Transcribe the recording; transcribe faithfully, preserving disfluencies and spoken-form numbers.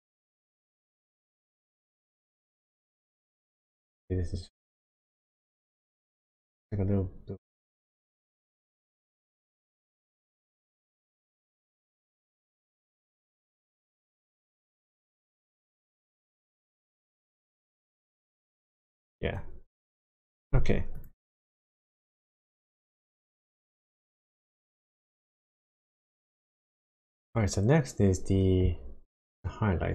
Okay, this is like a little bit. Yeah. Okay. All right, so next is the highlight.